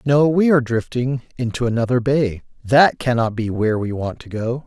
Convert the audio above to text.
No, we are drifting into another bay. That cannot be where we want to go.